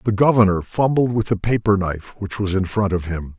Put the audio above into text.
The governor fumbled with the paper knife which was in front of him.